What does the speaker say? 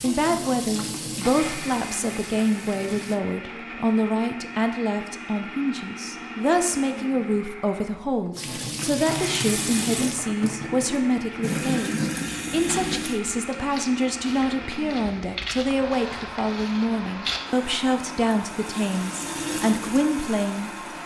In bad weather, both flaps of the gangway were lowered, on the right and left on hinges, thus making a roof over the hold, so that the ship in heavy seas was hermetically closed. In such cases, the passengers do not appear on deck till they awake the following morning. Rope shoved down to the Thames, and Gwynplaine,